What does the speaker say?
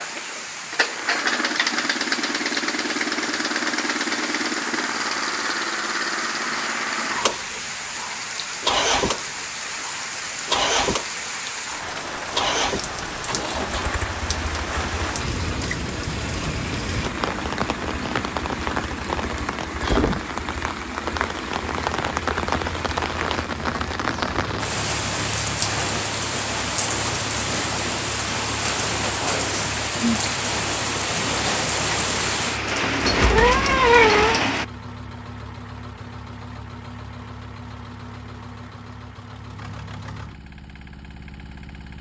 (no speech)